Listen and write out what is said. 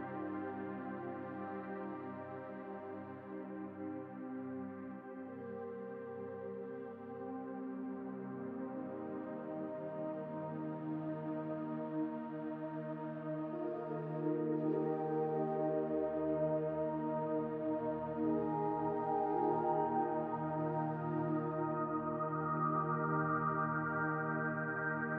(no speech)